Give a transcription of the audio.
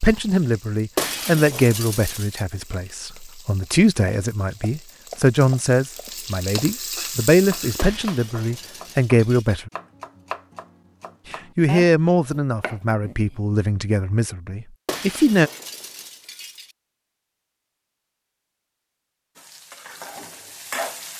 pension him liberally, and let Gabriel Betteridge have his place. On the Tuesday, as it might be, Sir John says, "My lady, the bailiff is pensioned liberally, and Gabriel Betteridge." You hear more than enough of married people living together miserably. If you know...